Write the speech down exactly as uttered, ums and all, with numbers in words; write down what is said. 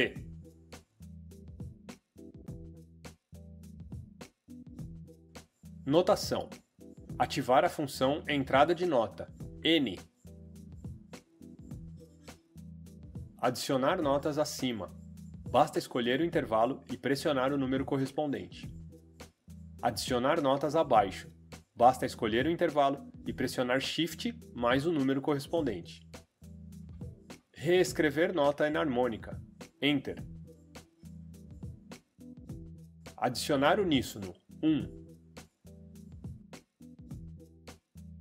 Notação. Ativar a função entrada de nota, N. Adicionar notas acima. Basta escolher o intervalo e pressionar o número correspondente. Adicionar notas abaixo. Basta escolher o intervalo e pressionar Shift mais o número correspondente. Reescrever nota enarmônica, Enter. Adicionar uníssono, um.